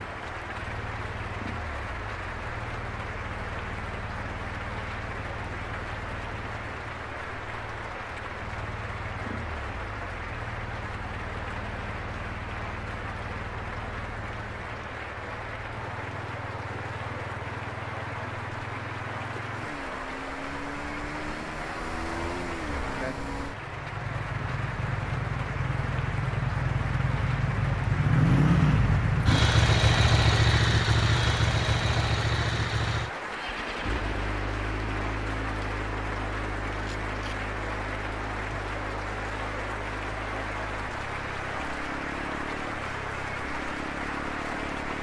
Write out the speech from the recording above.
(no speech)